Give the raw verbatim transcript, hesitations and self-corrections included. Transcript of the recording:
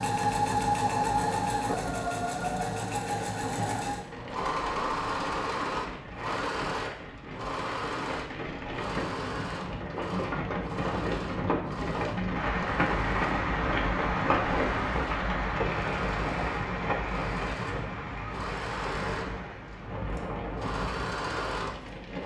(no speech)